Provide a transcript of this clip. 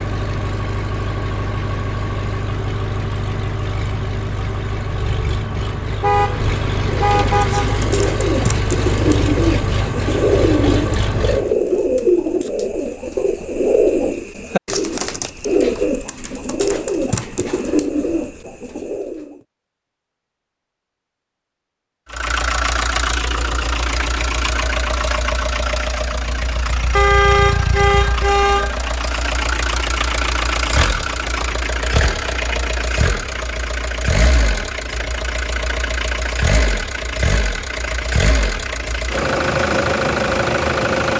(no speech)